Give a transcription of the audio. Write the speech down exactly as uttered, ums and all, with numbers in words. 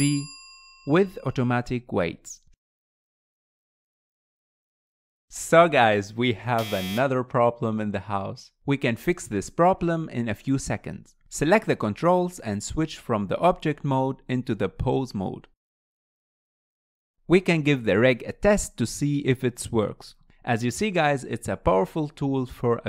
B. With automatic weights. So guys, we have another problem in the house. We can fix this problem in a few seconds. Select the controls and switch from the object mode into the pose mode. We can give the rig a test to see if it works. As you see guys, it's a powerful tool for